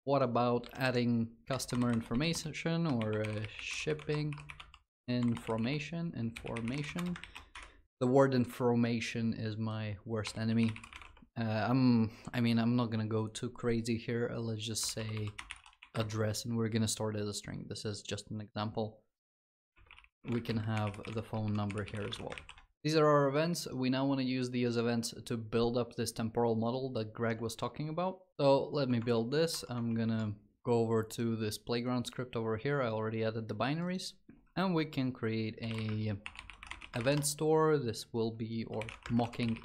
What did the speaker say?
what about adding customer information or shipping information? The word information is my worst enemy. I'm not gonna go too crazy here. Let's just say address, and we're gonna store it as a string. This is just an example. We can have the phone number here as well. These are our events. We now want to use these events to build up this temporal model that Greg was talking about. So let me build this. I'm gonna go over to this playground script over here. I already added the binaries, and we can create a event store. This will be, or mocking